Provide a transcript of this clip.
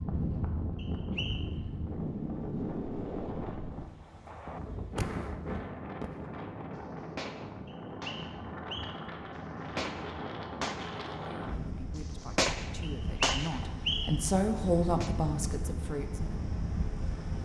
And so hauled up the baskets of fruits.